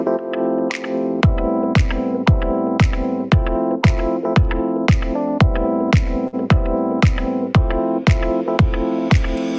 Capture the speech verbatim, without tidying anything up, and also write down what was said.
(no speech)